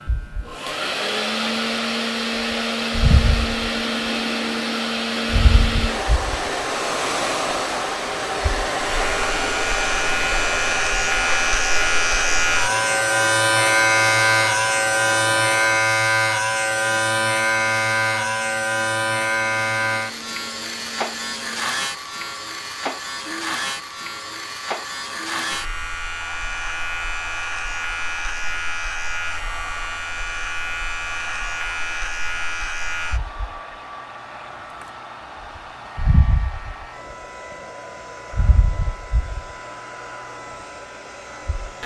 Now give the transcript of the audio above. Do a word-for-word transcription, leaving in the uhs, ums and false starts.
(no speech)